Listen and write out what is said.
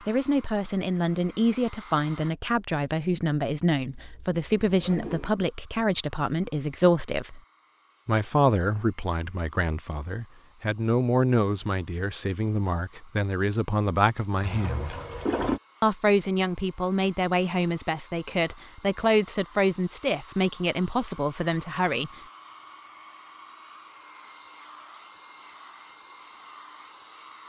There is no person in London easier to find than a cab driver whose number is known, for the supervision of the public carriage department is exhaustive. "My father," replied my grandfather, "had no more nose, my dear, saving the mark, than there is upon the back of my hand." Our frozen young people made their way home as best they could. Their clothes had frozen stiff, making it impossible for them to hurry.